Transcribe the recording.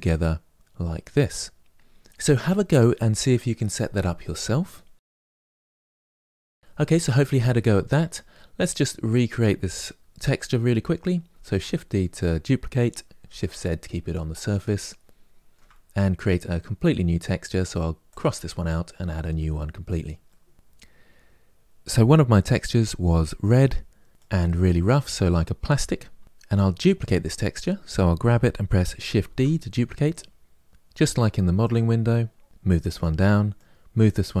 together like this. So have a go and see if you can set that up yourself. Okay, so hopefully you had a go at that. Let's just recreate this texture really quickly. So Shift D to duplicate, Shift Z to keep it on the surface, and create a completely new texture. So I'll cross this one out and add a new one completely. So one of my textures was red and really rough, so like a plastic, and I'll duplicate this texture. So I'll grab it and press Shift D to duplicate, just like in the modeling window. Move this one down, move this one